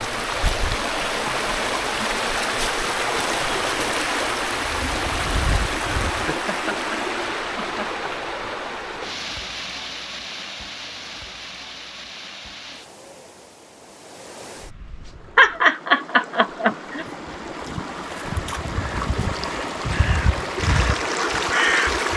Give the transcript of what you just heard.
(no speech)